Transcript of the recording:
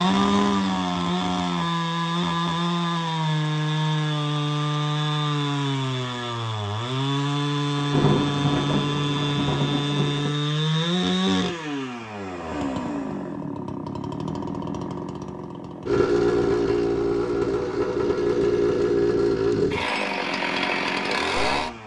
(no speech)